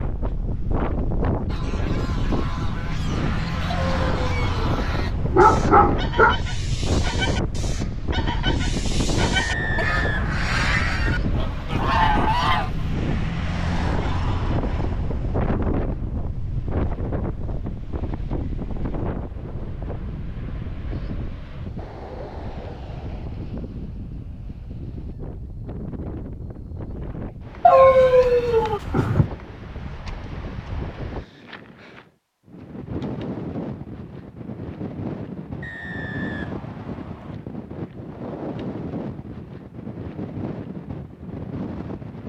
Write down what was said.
(no speech)